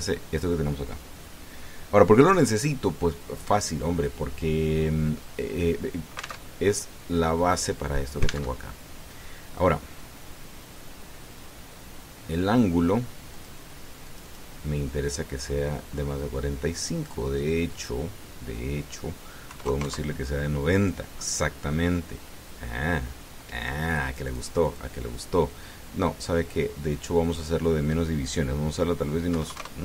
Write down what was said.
Esto que tenemos acá. Ahora, ¿por qué lo necesito? Pues fácil, hombre, porque es la base para esto que tengo acá. Ahora, el ángulo me interesa que sea de más de 45. De hecho, podemos decirle que sea de 90, exactamente. ¿A que le gustó? ¿A que le gustó? No, ¿sabe qué? De hecho vamos a hacerlo de menos divisiones. Vamos a hacerlo tal vez de unos